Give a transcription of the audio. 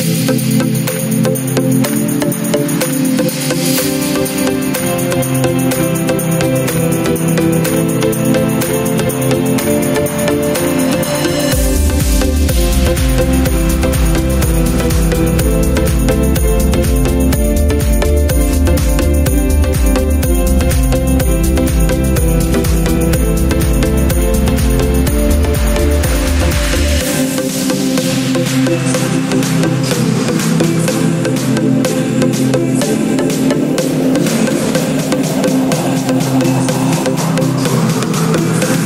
(no speech)